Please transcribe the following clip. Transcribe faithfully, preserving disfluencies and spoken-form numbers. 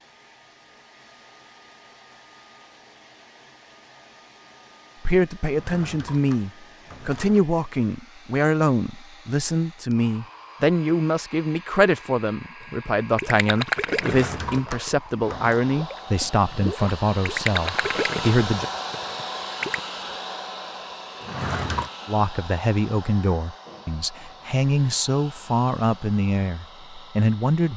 Appear to pay attention to me. Continue walking. We are alone. Listen to me. Then you must give me credit for them, replied D'Artagnan, with his imperceptible irony. They stopped in front of Otto's cell. He heard the lock of the heavy oaken door, hanging so far up in the air, and had wondered